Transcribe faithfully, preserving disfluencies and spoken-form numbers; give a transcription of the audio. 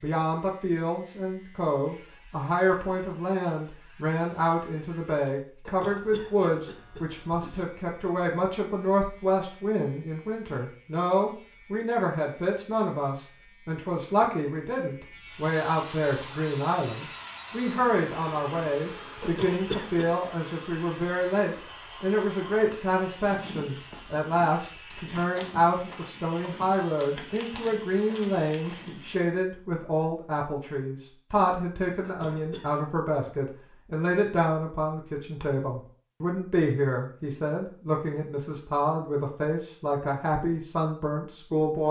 Beyond the fields and cove a higher point of land ran out into the bay, covered with woods which must have kept away much of the northwest wind in winter. No, we never had fits, none of us, and 'twas lucky we didn't, 'way out there to Green Island. We hurried on our way, beginning to feel as if we were very late, and it was a great satisfaction at last to turn out of the stony highroad into a green lane shaded with old apple trees. Tot had taken the onion out of her basket and laid it down upon the kitchen table. "You wouldn't be here," he said, looking at Missus Todd with a face like a happy, sunburnt schoolboy.